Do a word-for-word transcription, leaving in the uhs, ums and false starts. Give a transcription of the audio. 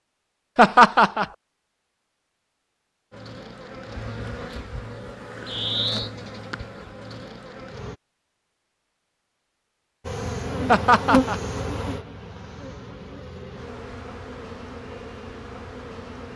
(no speech)